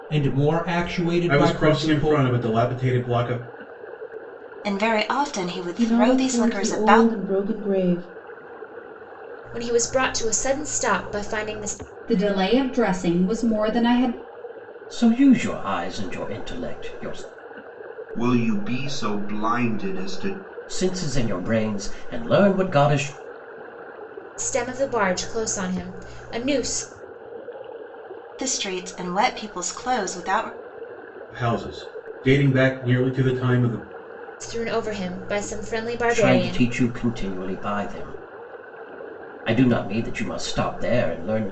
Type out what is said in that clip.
And more actuated by principle. I was crossing in front of a dilapidated block of... And very often he would throw these liquors about the broken grave. When he was brought to a sudden stop by finding this... The delay of dressing was more than I had... So use your eyes and your intellect, Will you be so blinded as to... Senses in your brains, and learn what God is... Stem of the barge close on him. A noose. The streets and wet people's clothes without... Houses, dating back nearly to the time of the... Thrown over him by some friendly barbarian. Trying to teach you continually by them. I do not mean that you must stop there and learn